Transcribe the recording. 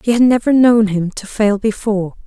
He had never known him to fail before.